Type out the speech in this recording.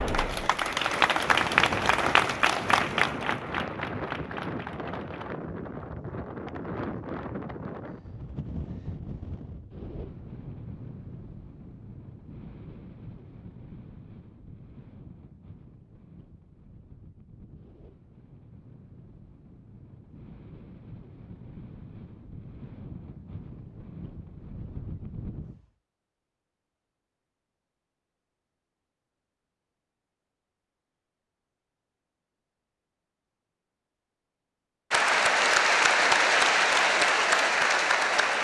(no speech)